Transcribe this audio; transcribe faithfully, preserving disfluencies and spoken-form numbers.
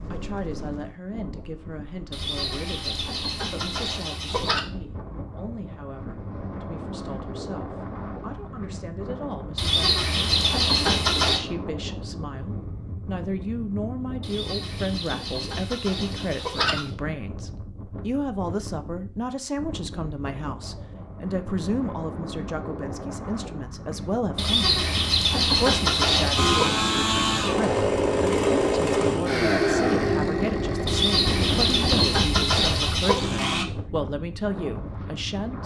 I tried as I let her in to give her a hint of where it is, but Missus Shaw forestalled me. Only, however, to be forestalled herself. I don't understand it at all, Missus Bennet. Sheepish smile. Neither you nor my dear old friend Raffles ever gave me credit for any brains. You have all the supper, not a sandwich has come to my house, and I presume all of Mister Jakobinski's instruments as well have come. Of course, Missus Shaw is never get it just the same, but he knows you son of a clergyman. Well, let me tell you, I shan't